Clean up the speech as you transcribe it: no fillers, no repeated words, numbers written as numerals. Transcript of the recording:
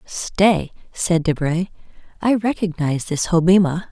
"Stay," said Debray. "I recognize this Hobbema."